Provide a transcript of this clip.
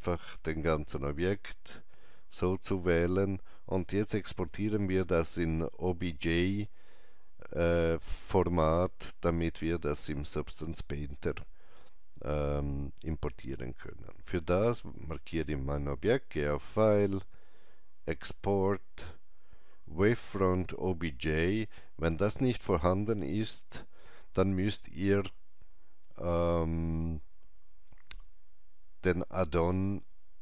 einfach den ganzen Objekt so zu wählen, und jetzt exportieren wir das in OBJ Format, damit wir das im Substance Painter importieren können. Für das markiere ich mein Objekt, gehe auf File, Export, Wavefront OBJ. Wenn das nicht vorhanden ist, dann müsst ihr den Add-on